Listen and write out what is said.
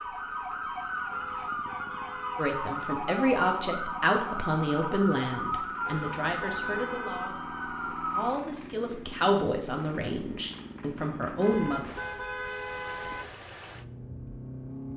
Separate them from every object out upon the open land, and the drivers herded the logs with all the skill of cowboys on the range, from her own mother.